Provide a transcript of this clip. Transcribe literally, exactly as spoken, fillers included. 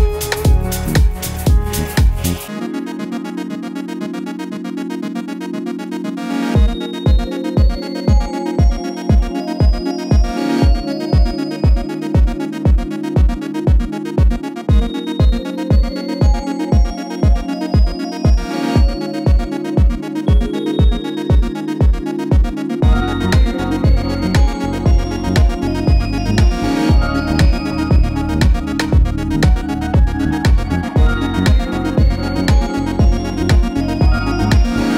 (no speech)